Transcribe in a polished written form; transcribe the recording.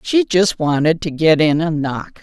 She just wanted to get in and knock.